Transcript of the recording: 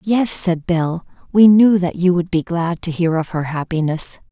"Yes," said Bill, "we knew that you would be glad to hear of her happiness."